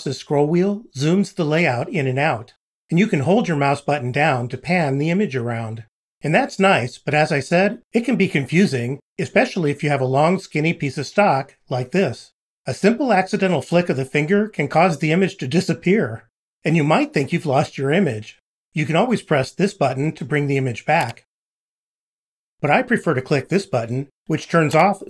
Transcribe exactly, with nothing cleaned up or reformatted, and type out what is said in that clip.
The scroll wheel zooms the layout in and out, and you can hold your mouse button down to pan the image around. And that's nice, but as I said, it can be confusing, especially if you have a long, skinny piece of stock like this. A simple accidental flick of the finger can cause the image to disappear, and you might think you've lost your image. You can always press this button to bring the image back. But I prefer to click this button, which turns off